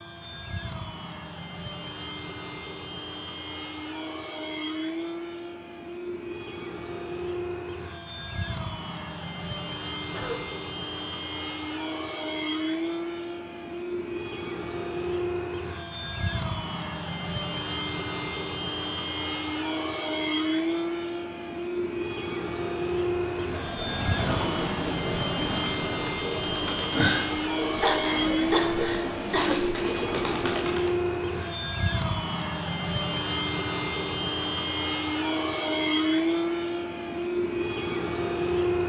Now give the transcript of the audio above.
(no speech)